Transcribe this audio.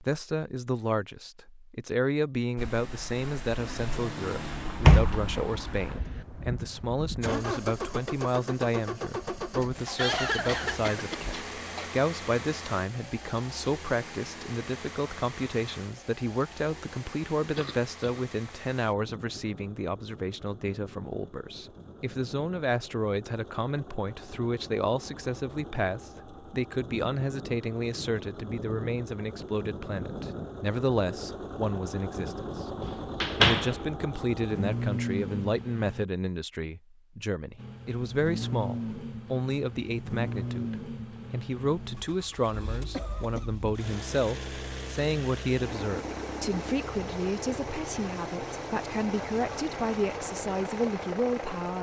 Vesta is the largest, its area being about the same as that of Central Europe, without Russia or Spain, and the smallest known is about 20 miles in diameter, or with a surface about the size of Kent. Gauss by this time had become so practiced in the difficult computations that he worked out the complete orbit of Vesta within 10 hours of receiving the observational data from Olbers. If the zone of asteroids had a common point through which they all successively passed, they could be unhesitatingly asserted to be the remains of an exploded planet. Nevertheless, one was in existence. It had just been completed in that country of enlightened method and industry, Germany. It was very small, only of the 8th magnitude, and he wrote to 2 astronomers, one of them Bode himself, saying what he had observed. Infrequently it is a petty habit that can be corrected by the exercise of a little willpower.